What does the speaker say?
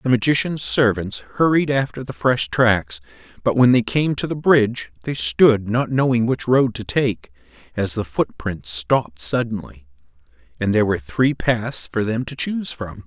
The magician's servants hurried after the fresh tracks, but when they came to the bridge, they stood, not knowing which road to take, as the footprints stopped suddenly, and there were 3 paths for them to choose from.